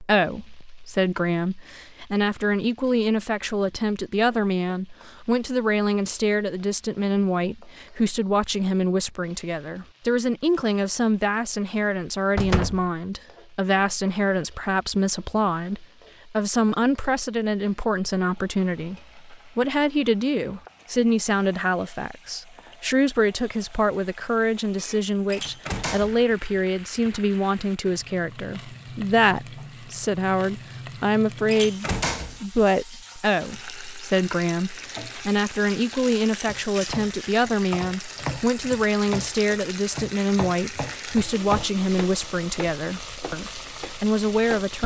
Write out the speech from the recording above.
"Oh," said Graham, and after an equally ineffectual attempt at the other man, went to the railing and stared at the distant men in white, who stood watching him and whispering together. There was an inkling of some vast inheritance already in his mind, a vast inheritance perhaps misapplied, of some unprecedented importance and opportunity. What had he to do? Sidney sounded Halifax. Shrewsbury took his part with a courage and decision which, at a later period, seemed to be wanting to his character. "That," said Howard, "I'm afraid, but—" "Oh," said Graham, and after an equally ineffectual attempt at the other man, went to the railing and stared at the distant men in white, who stood watching him and whispering together, and was aware of a